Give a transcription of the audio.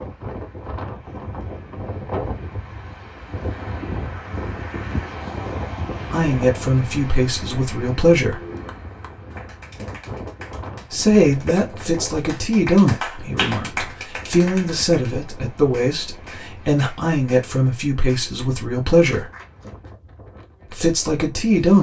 eyeing it from a few paces with real pleasure. "Say, that fits like a T, don't it?" he remarked, feeling the set of it at the waist, and eyeing it from a few paces with real pleasure. "Fits like a T, don't it?"